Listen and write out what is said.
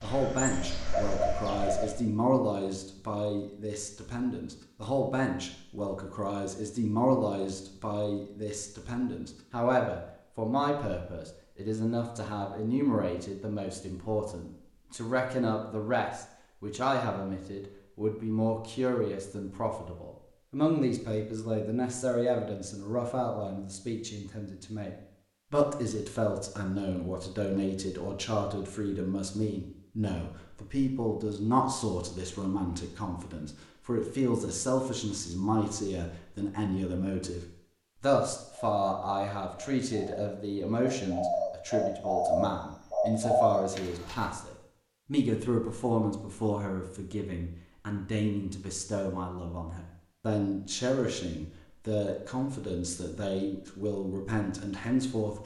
The whole bench, Welker cries, is demoralised by this dependence. The whole bench, Welker cries, is demoralised by this dependence. However, for my purpose, it is enough to have enumerated the most important. To reckon up the rest, which I have omitted, would be more curious than profitable. Among these papers lay the necessary evidence and a rough outline of the speech he intended to make. But is it felt and known what a donated or chartered freedom must mean? No, the people does not soar to this romantic confidence, for it feels that selfishness is mightier than any other motive. Thus far I have treated of the emotions attributable to man, insofar as he is passive. Me go through a performance before her of forgiving and deigning to bestow my love on her, then cherishing the confidence that they will repent and henceforth